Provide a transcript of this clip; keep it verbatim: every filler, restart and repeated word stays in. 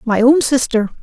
My own sister